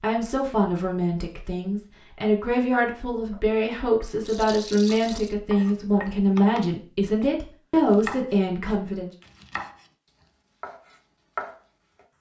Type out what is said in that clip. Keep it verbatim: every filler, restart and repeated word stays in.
I am so fond of romantic things, and a graveyard full of buried hopes is about as romantic a thing as one can imagine, isn't it?" "No," said Anne confidently.